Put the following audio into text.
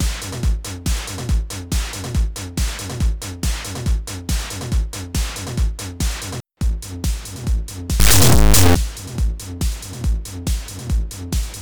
(no speech)